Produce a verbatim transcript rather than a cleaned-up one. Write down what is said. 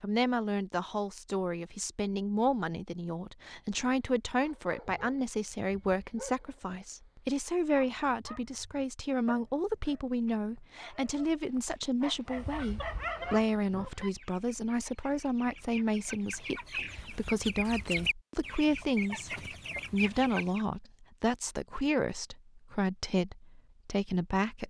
From them I learned the whole story of his spending more money than he ought and trying to atone for it by unnecessary work and sacrifice. It is so very hard to be disgraced here among all the people we know and to live in such a miserable way. Leia ran off to his brother's, and I suppose I might say Mason was hit because he died there. The queer things. You've done a lot. That's the queerest, cried Ted, taken aback at